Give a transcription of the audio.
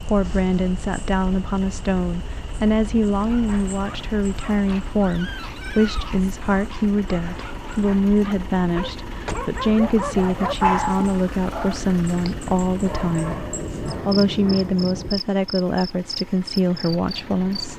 Poor Brandon sat down upon a stone, and as he longingly watched her retiring form, wished in his heart he were dead. The mood had vanished, but Jane could see that she was on the lookout for someone all the time, although she made the most pathetic little efforts to conceal her watchfulness.